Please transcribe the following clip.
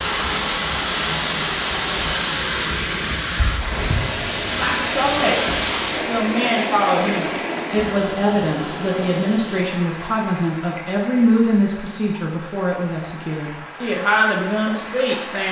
It was evident that the administration was cognizant of every move in this procedure before it was executed. He had hardly begun to speak, Sam